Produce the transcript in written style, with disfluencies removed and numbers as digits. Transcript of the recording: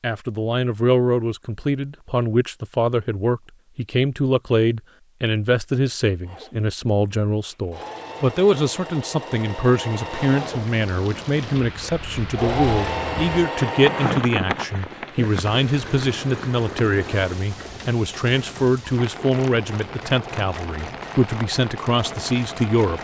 After the line of railroad was completed upon which the father had worked, he came to Laclede and invested his savings in a small general store. But there was a certain something in Pershing's appearance and manner which made him an exception to the rule. Eager to get into the action, he resigned his position at the military academy and was transferred to his former regiment, the 10th Cavalry, which would be sent across the seas to Europe